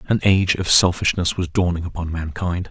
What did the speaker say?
An age of selfishness was dawning upon mankind.